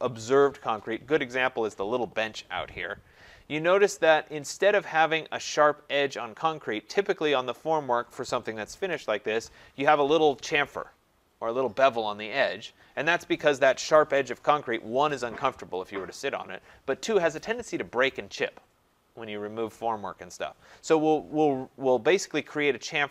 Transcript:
observed concrete. Good example is the little bench out here. You notice that instead of having a sharp edge on concrete, typically on the formwork for something that's finished like this, you have a little chamfer or a little bevel on the edge. And that's because that sharp edge of concrete, 1, is uncomfortable if you were to sit on it, but 2, has a tendency to break and chip when you remove formwork and stuff. So we'll basically create a chamfer